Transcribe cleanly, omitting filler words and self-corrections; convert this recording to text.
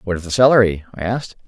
"What of the celery?" I asked.